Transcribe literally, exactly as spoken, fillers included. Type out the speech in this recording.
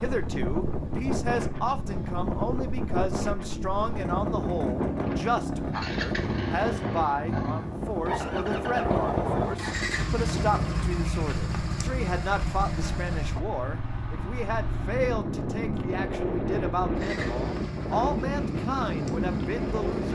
Hitherto, peace has often come only because some strong and on the whole, just power has by armed force or the threat of armed force put a stop to the disorder. If we had not fought the Spanish War, if we had failed to take the action we did about Panama, all mankind would have been the loser.